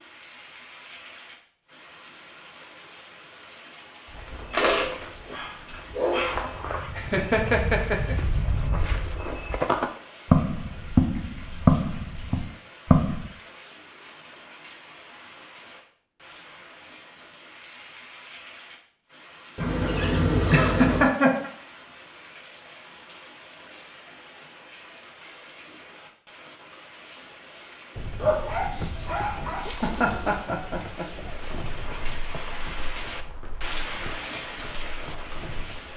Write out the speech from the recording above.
(no speech)